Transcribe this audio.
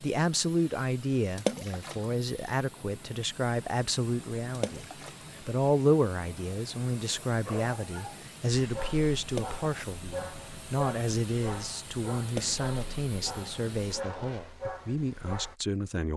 The absolute idea, therefore, is adequate to describe absolute reality, but all lower ideas only describe reality as it appears to a partial view, not as it is to one who simultaneously surveys the whole. Mimi asked Sir Nathaniel